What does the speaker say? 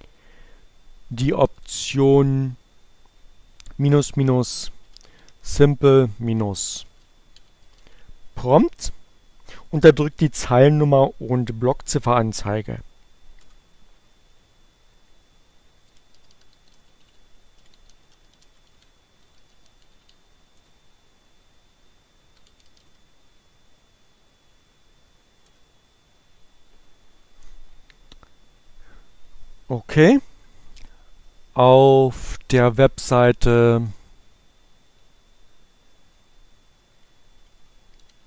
die Option simple prompt, unterdrückt die Zeilennummer und Blockzifferanzeige. Okay, auf der Webseite